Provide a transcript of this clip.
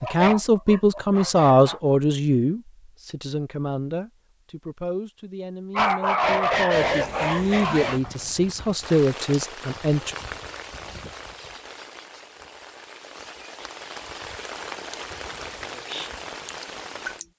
The Council of People's Commissars orders you, Citizen Commander, to propose to the enemy military authorities immediately to cease hostilities and enter...